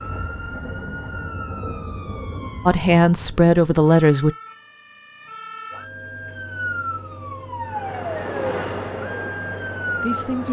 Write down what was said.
Hot hands spread over the letters which these things